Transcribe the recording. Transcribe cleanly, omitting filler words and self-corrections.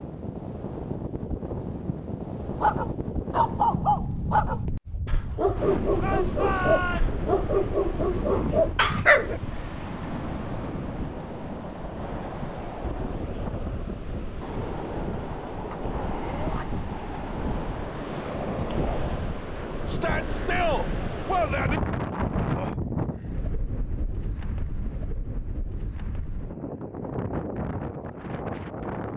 Stand still! Well then...